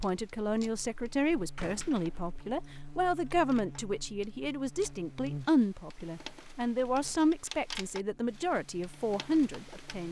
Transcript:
appointed colonial secretary was personally popular, while the government to which he adhered was distinctly unpopular, and there was some expectancy that the majority of 400 obtained